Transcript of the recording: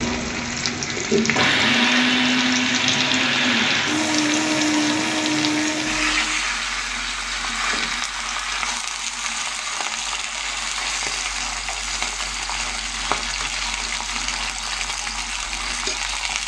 (no speech)